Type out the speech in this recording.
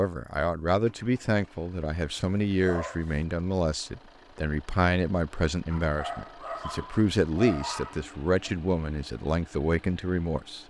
However, I ought rather to be thankful that I have so many years remained unmolested than repine at my present embarrassment, since it proves at least that this wretched woman is at length awakened to remorse.